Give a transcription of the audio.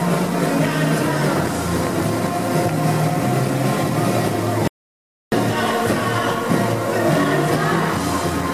(no speech)